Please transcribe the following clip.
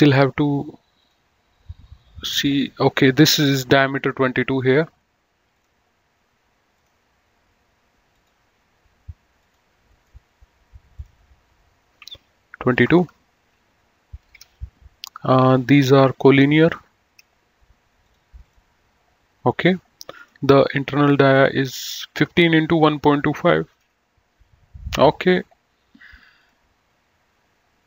still have to see. Okay, this is diameter 22 here. These are collinear. Okay, the internal dia is 15 into 1.25. Okay.